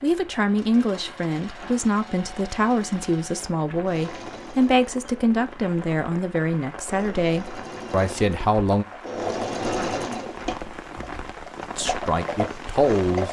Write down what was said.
We have a charming English friend who has not been to the tower since he was a small boy and begs us to conduct him there on the very next Saturday. I said, how long? Strike it tolls.